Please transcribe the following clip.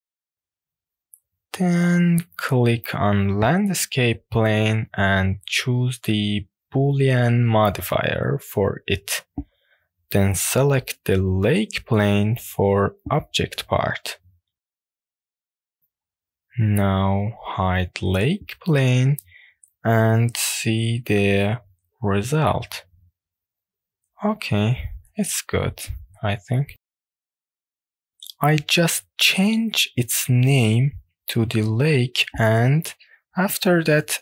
Then click on Landscape Plane and choose the Boolean modifier for it. Then select the lake plane for object part. Now hide lake plane and see the result. Okay, it's good, I think. I just change its name to the lake, and after that